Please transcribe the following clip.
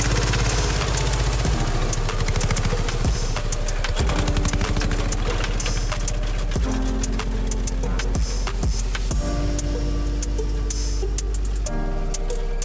(no speech)